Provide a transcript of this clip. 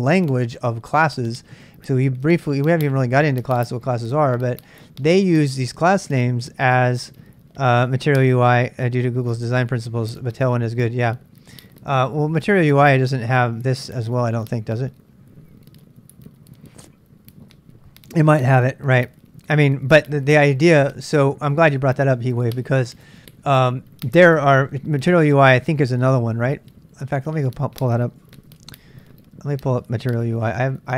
language of classes. So we haven't even really got into what classes are, but they use these class names as Material UI due to Google's design principles. But Tailwind is good, yeah. Well, Material UI doesn't have this as well, I don't think, does it? It might have it, right? I mean, but the idea, so I'm glad you brought that up, Heatwave, because there are Material UI, I think, is another one, right? In fact, let me go pull that up. Let me pull up Material UI. I